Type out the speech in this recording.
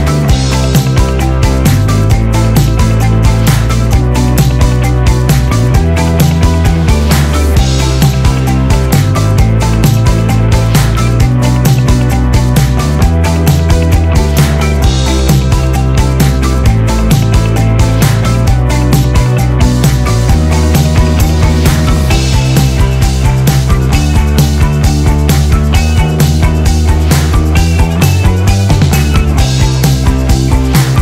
(no speech)